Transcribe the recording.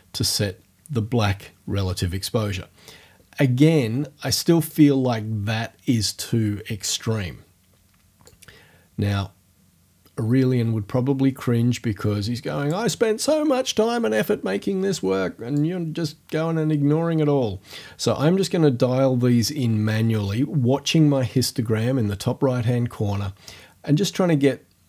to set the black relative exposure. Again, I still feel like that is too extreme. Now, Aurelian would probably cringe because he's going, I spent so much time and effort making this work and you're just going and ignoring it all. So I'm just going to dial these in manually, watching my histogram in the top right hand corner and just trying to get